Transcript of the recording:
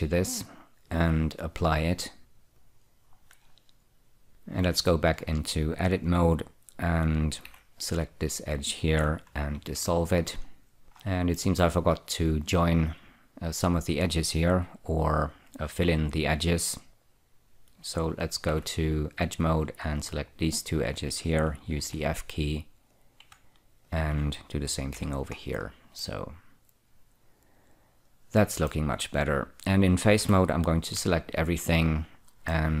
to this and apply it. And let's go back into edit mode and select this edge here and dissolve it. And it seems I forgot to join some of the edges here, or fill in the edges. So let's go to edge mode and select these two edges here, use the F key, and do the same thing over here. So that's looking much better. And in face mode, I'm going to select everything and